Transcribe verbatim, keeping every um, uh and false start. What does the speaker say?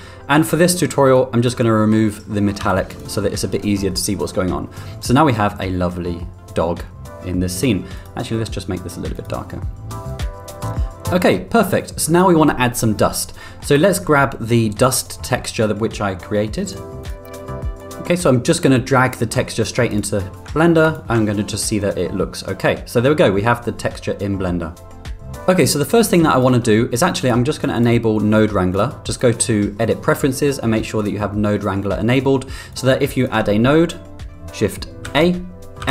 And for this tutorial, I'm just going to remove the metallic so that it's a bit easier to see what's going on. So now we have a lovely dog in this scene. Actually, let's just make this a little bit darker. Okay, perfect. So now we want to add some dust. So let's grab the dust texture which I created. Okay, so I'm just going to drag the texture straight into Blender. I'm going to just see that it looks okay. So there we go, we have the texture in Blender. Okay, so the first thing that I want to do is actually I'm just going to enable Node Wrangler. Just go to Edit Preferences and make sure that you have Node Wrangler enabled so that if you add a node, Shift A,